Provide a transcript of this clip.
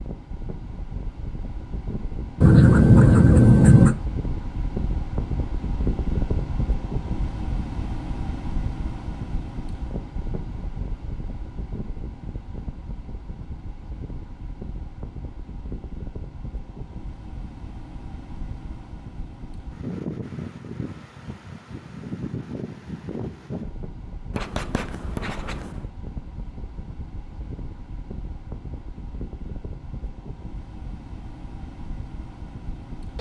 (no speech)